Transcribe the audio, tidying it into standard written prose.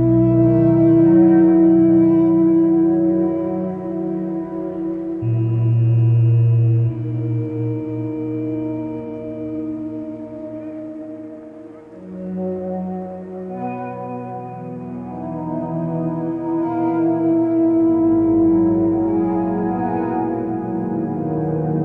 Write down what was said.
(no speech)